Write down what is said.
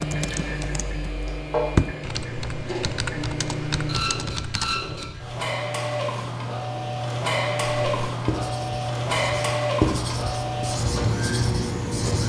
(no speech)